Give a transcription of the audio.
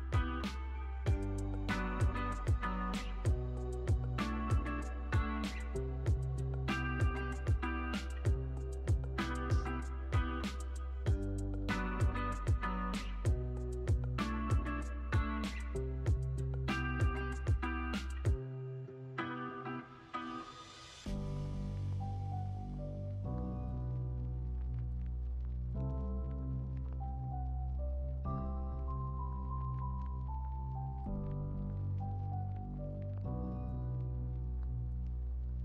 (no speech)